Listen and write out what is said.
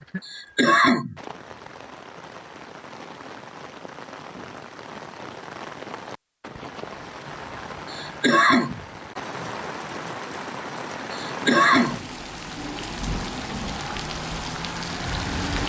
(no speech)